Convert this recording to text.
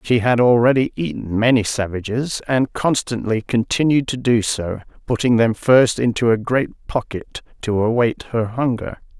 He had already eaten many savages, and constantly continued to do so, putting them first into a great pocket to await her hunger.